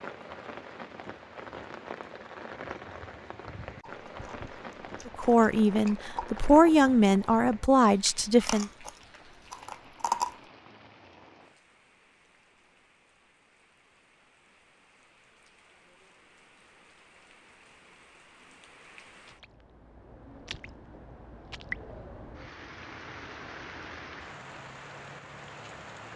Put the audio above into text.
The core even. The poor young men are obliged to defend.